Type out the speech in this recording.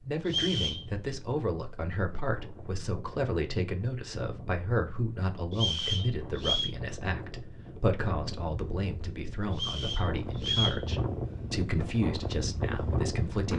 never dreaming that this overlook on her part was so cleverly taken notice of by her who not alone committed the ruffianous act, but caused all the blame to be thrown on the party in charge. Too confused just now with his conflicting